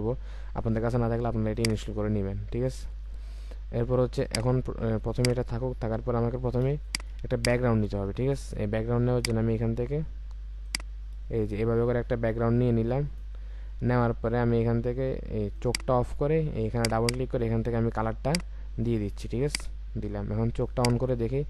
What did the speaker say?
আপনাদের কাছে না থাকলে আপনারা এটা ইনস্টল করে নেবেন, ঠিক আছে। এরপর হচ্ছে এখন প্রথমে এটা থাকুক, থাকার পর আমাকে প্রথমে একটা ব্যাকগ্রাউন্ড নিতে হবে, ঠিক আছে। এই ব্যাকগ্রাউন্ড নেওয়ার জন্য আমি এখান থেকে এই যে এভাবে করে একটা ব্যাকগ্রাউন্ড নিয়ে নিলাম। নেওয়ার পরে আমি এখান থেকে এই চোখটা অফ করে এখানে ডাবল ক্লিক করে এখান থেকে আমি কালারটা দিয়ে দিচ্ছি, ঠিক আছে, দিলাম। এখন চোখটা অন করে দেখি